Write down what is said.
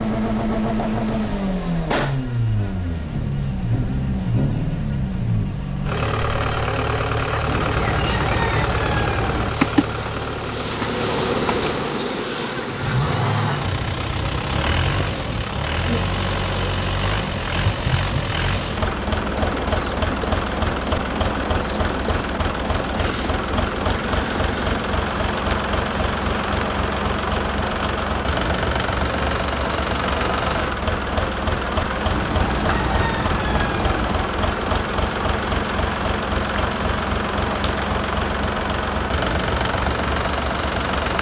(no speech)